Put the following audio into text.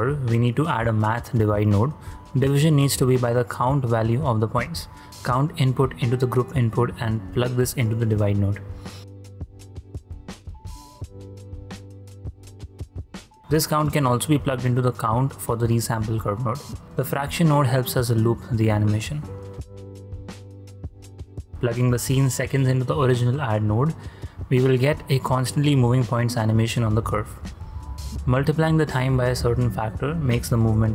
We need to add a math divide node. Division needs to be by the count value of the points. Count input into the group input and plug this into the divide node. This count can also be plugged into the count for the resample curve node. The fraction node helps us loop the animation. Plugging the scene seconds into the original add node, we will get a constantly moving points animation on the curve. Multiplying the time by a certain factor makes the movement